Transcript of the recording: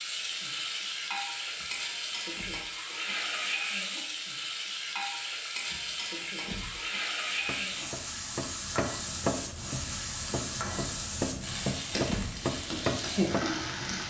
Okay.